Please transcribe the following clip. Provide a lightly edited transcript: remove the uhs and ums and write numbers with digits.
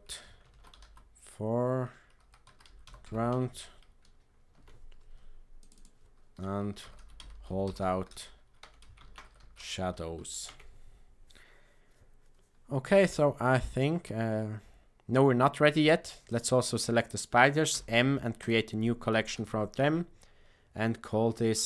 foreground and hold out shadows. Okay, so I think, no, we're not ready yet. Let's also select the spiders, M, and create a new collection from them and call this